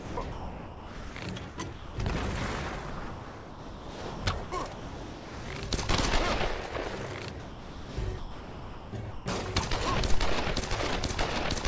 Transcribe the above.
(no speech)